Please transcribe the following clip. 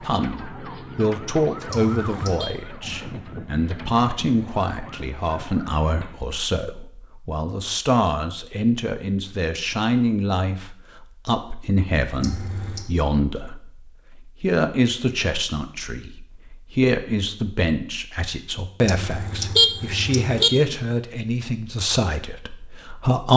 Come, we'll talk over the voyage, and departing quietly 1/2 an hour or so, while the stars enter into their shining life up in heaven yonder. Here is the chestnut tree, here is the bench at its Fairfax, if she had yet heard anything decided, her